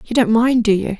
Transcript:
You don't mind, do you?